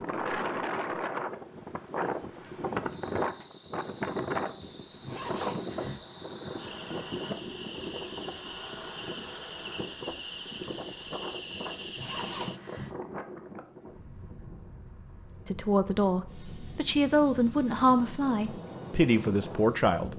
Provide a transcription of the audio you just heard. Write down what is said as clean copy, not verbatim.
Toward the door, but she is old and wouldn't harm a fly. Pity for this poor child.